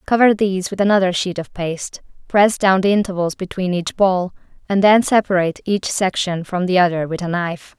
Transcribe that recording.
Cover these with another sheet of paste. Press down the intervals between each ball, and then separate each section from the other with a knife.